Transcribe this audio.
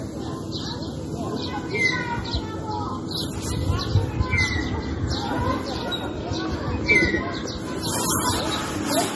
(no speech)